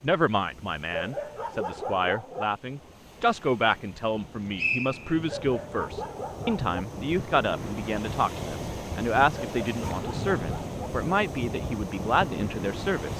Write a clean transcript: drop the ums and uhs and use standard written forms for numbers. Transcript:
"Never mind, my man," said the squire, laughing. "Just go back and tell him from me he must prove his skill first." Meantime, the youth got up and began to talk to them, and to ask if they didn't want a servant, for it might be that he would be glad to enter their service.